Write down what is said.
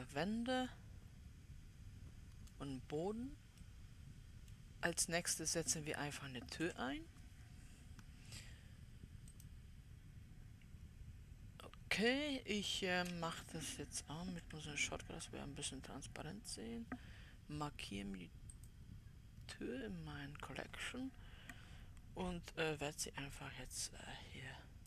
Wände und Boden. Als nächstes setzen wir einfach eine Tür ein. Okay, ich mache das jetzt auch mit unserem Shotgun, dass wir ein bisschen transparent sehen. Markiere mir die Tür in meinen Collection und werde sie einfach jetzt hier